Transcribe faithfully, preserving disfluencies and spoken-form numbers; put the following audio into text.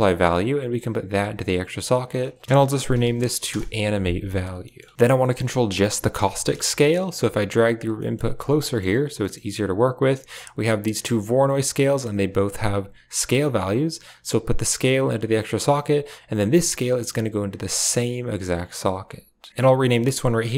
apply value, and we can put that into the extra socket. And I'll just rename this to animate value. Then I want to control just the caustic scale. So if I drag the input closer here, so it's easier to work with, we have these two Voronoi scales and they both have scale values. So put the scale into the extra socket, and then this scale is going to go into the same exact socket. And I'll rename this one right here